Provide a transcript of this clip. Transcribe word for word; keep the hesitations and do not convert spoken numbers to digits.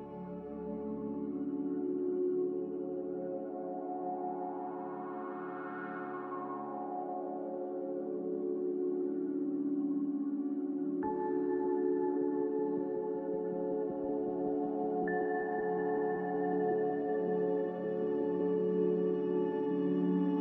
(no speech)